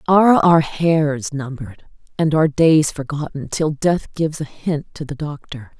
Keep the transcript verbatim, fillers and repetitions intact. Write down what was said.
Are our hairs numbered, and our days forgotten till death gives a hint to the doctor?